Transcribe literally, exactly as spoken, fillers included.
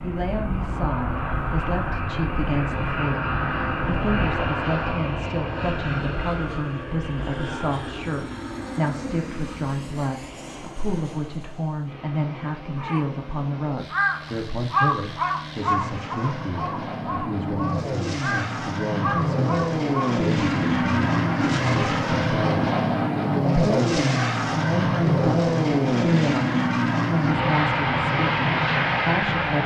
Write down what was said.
He lay on his side, his left cheek against the floor, the fingers of his left hand still clutching the powder-burned bosom of his soft shirt, now stiffed with dry blood, a pool of which had formed and then half congealed upon the rug. Thereupon Taylor was in such great grief that he was willing to start his hand to draw him to his